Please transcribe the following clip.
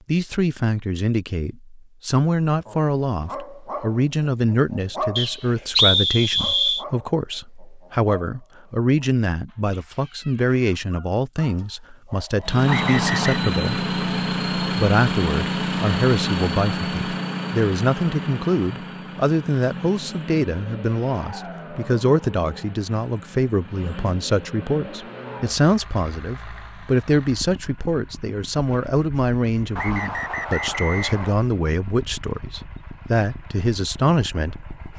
These three factors indicate, somewhere not far aloft, a region of inertness to this Earth's gravitation, of course. However, a region that, by the flux and variation of all things, must at times be susceptible, but afterward our heresy will bifurcate. There is nothing to conclude, other than that hosts of data have been lost because orthodoxy does not look favorably upon such reports. It sounds positive, but if there be such reports, they are somewhere out of my range of reading. Such stories had gone the way of witch stories. That, to his astonishment,